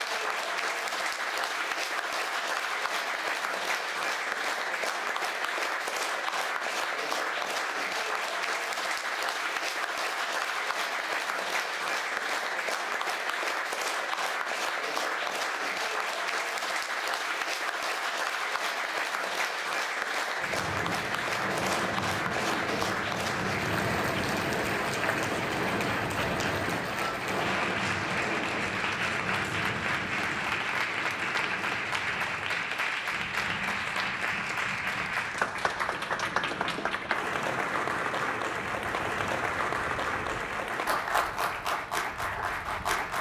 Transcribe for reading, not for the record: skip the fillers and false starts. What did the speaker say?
(no speech)